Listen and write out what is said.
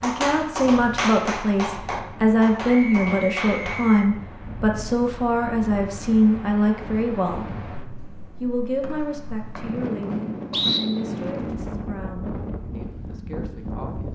I cannot say much about the place, as I have been here but a short time, but so far as I have seen, I like very well. You will give my respect to your lady, and Mr. and Mrs. Brown. It's scarcely obvious.